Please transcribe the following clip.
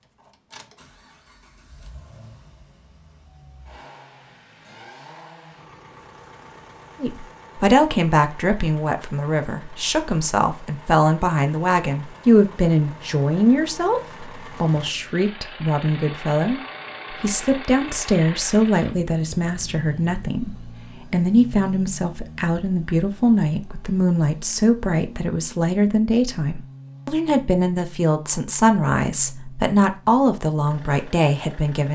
Fidel came back dripping wet from the river, shook himself, and fell in behind the wagon. "You have been enjoying yourself?" almost shrieked Robin Goodfellow. He slipped downstairs so lightly that his master heard nothing, and then he found himself out in the beautiful night with the moonlight so bright that it was lighter than daytime. The children had been in the field since sunrise, but not all of the long bright day had been given